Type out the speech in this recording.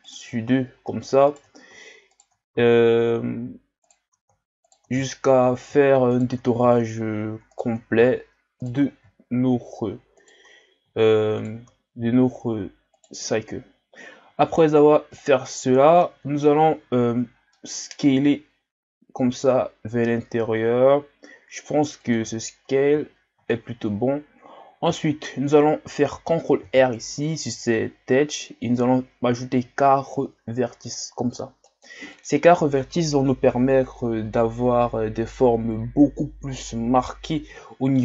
sudo comme ça jusqu'à faire un détourage complet de notre cycle. Après avoir fait cela, nous allons scaler comme ça vers l'intérieur. Je pense que ce scale est plutôt bon. Ensuite, nous allons faire CTRL R ici sur cette edge et nous allons ajouter 4 vertices comme ça. Ces 4 vertices vont nous permettre d'avoir des formes beaucoup plus marquées au niveau